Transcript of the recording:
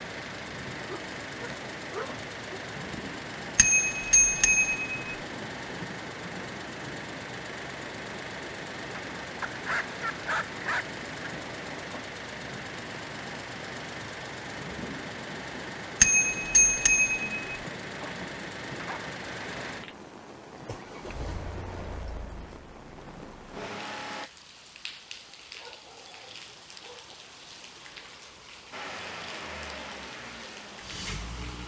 (no speech)